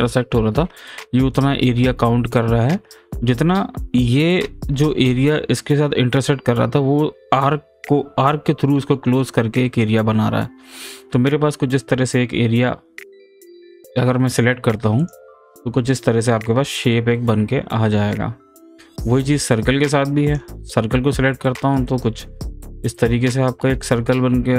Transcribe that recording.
Intersect हो रहा था, ये उतना एरिया काउंट कर रहा है जितना ये जो एरिया इसके साथ इंटरसेक्ट कर रहा था वो आर्क के थ्रू इसको क्लोज करके एक एरिया बना रहा है। तो मेरे पास कुछ इस तरह से एक एरिया अगर मैं सिलेक्ट करता हूँ तो कुछ इस तरह से आपके पास शेप एक बन के आ जाएगा। वही चीज़ सर्कल के साथ भी है, सर्कल को सिलेक्ट करता हूँ तो कुछ इस तरीके से आपका एक सर्कल बन के